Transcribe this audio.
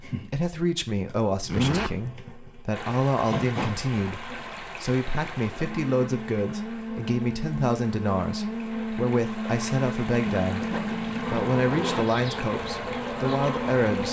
It hath reached me, O auspicious King, that Ala al Din continued, so he packed me 50 loads of goods and gave me 10,000 dinars, wherewith I set out for Baghdad. But when I reached the Lion's Copse, the wild Arabs